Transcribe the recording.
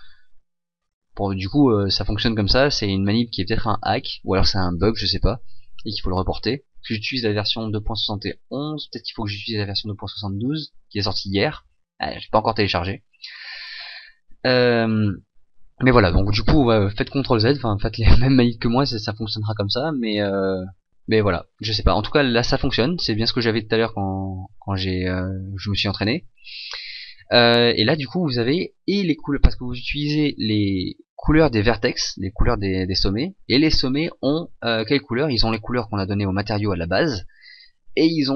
Bon, du coup ça fonctionne comme ça, c'est une manip qui est peut-être un hack, ou alors c'est un bug, je sais pas, et qu'il faut le reporter. J'utilise la version 2.71, peut-être qu'il faut que j'utilise la version 2.72, qui est sortie hier, j'ai pas encore téléchargé. Mais voilà, donc du coup faites CTRL Z, enfin faites les mêmes manips que moi, ça fonctionnera comme ça, mais voilà, je sais pas, en tout cas là ça fonctionne, c'est bien ce que j'avais tout à l'heure quand je me suis entraîné. Et là du coup vous avez les couleurs, parce que vous utilisez les couleurs des vertex, les couleurs des sommets, et les sommets ont quelles couleurs? Ils ont les couleurs qu'on a données au matériau à la base, et ils ont